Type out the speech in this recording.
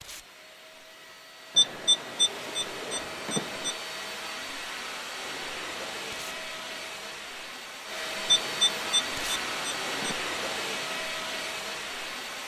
(no speech)